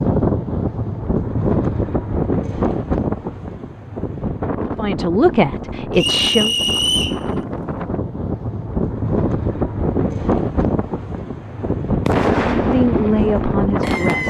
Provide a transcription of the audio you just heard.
Fine to look at. It shows. Lay upon his breast.